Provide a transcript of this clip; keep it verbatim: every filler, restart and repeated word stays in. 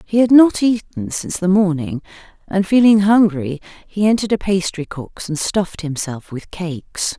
He had not eaten since the morning, and feeling hungry, he entered a pastry cook's and stuffed himself with cakes.